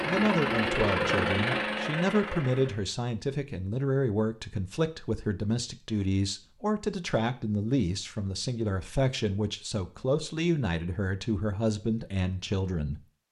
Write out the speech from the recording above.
Her mother of 12 children, she never permitted her scientific and literary work to conflict with her domestic duties or to detract in the least from the singular affection which so closely united her to her husband and children.